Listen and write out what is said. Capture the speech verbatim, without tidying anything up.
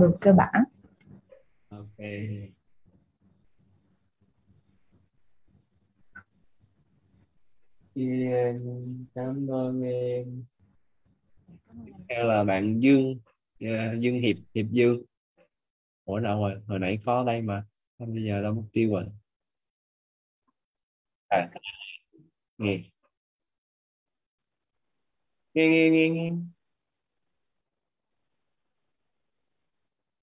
cơ bản. Ok. Yeah, cảm ơn em. Theo là bạn Dương, yeah, Dương Hiệp, Hiệp Dương. Ủa nào rồi, hồi nãy có đây mà, bây giờ đâu mất tiêu rồi. À, nghe. Nghe, nghe, nghe, nghe.